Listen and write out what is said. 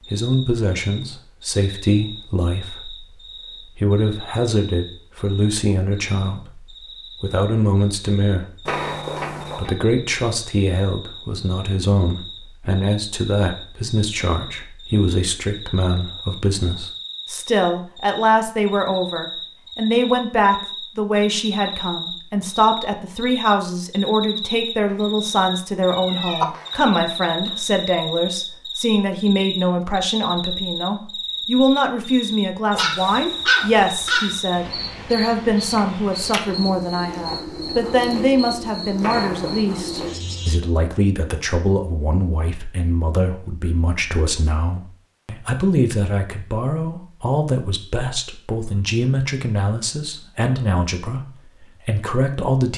his own possessions, safety, life, he would have hazarded for Lucy and her child, without a moment's demur. But the great trust he held was not his own, and as to that business charge, he was a strict man of business. Still, at last they were over, and they went back the way she had come, and stopped at the 3 houses in order to take their little sons to their own home. "Come, my friend," said Danglars, seeing that he made no impression on Peppino. "You will not refuse me a glass of wine?" "Yes," he said, "there have been some who have suffered more than I have, but then they must have been martyrs at least." Is it likely that the trouble of one wife and mother would be much to us now? I believe that I could borrow all that was best both in geometric analysis and in algebra, and correct all the